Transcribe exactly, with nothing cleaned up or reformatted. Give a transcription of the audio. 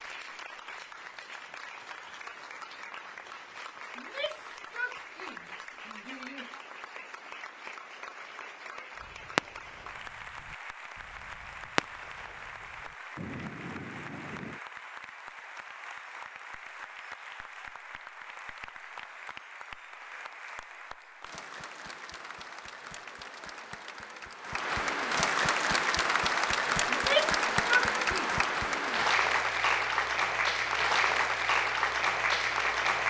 (no speech)